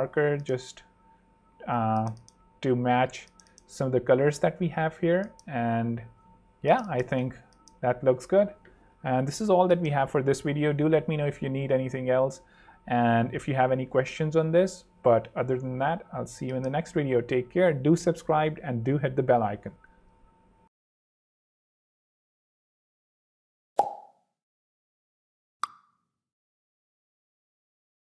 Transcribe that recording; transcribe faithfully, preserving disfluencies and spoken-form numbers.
marker just uh, to match some of the colors that we have here. And yeah, I think that looks good. And this is all that we have for this video. Do let me know if you need anything else and if you have any questions on this. But other than that, I'll see you in the next video. Take care, do subscribe, and do hit the bell icon.